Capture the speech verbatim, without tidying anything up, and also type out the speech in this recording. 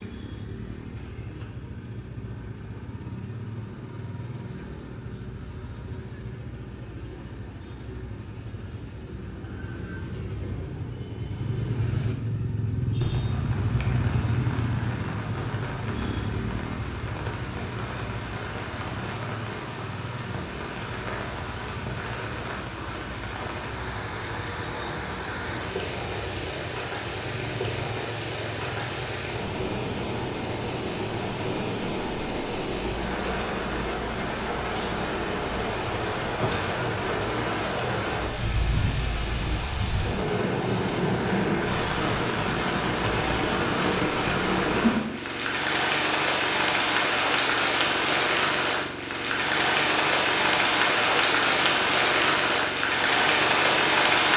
(no speech)